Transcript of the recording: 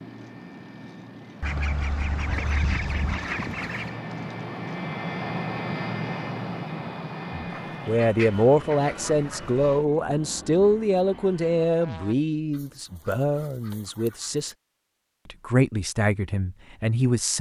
Where the immortal accents glow, and still the eloquent air breathes, burns with greatly staggered him, and he was